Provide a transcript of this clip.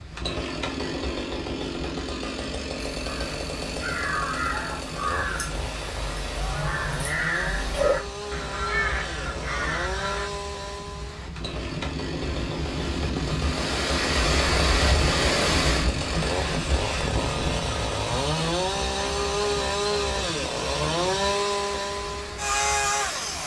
(no speech)